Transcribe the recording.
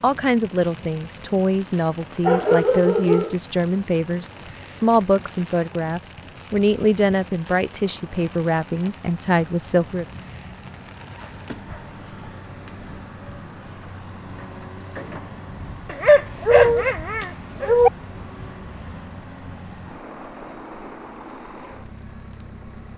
All kinds of little things, toys, novelties, like those used as German favors, small books and photographs, were neatly done up in bright tissue paper wrappings and tied with silk ribbon.